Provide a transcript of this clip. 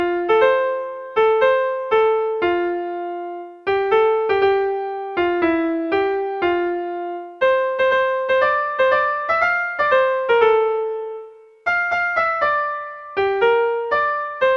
(no speech)